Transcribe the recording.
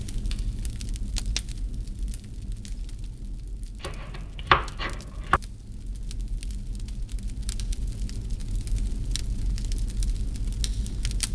(no speech)